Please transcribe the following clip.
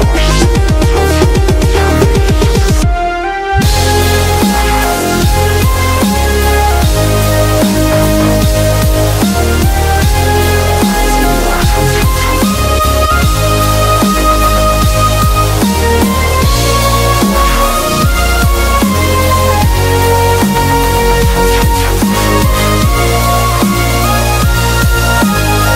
(no speech)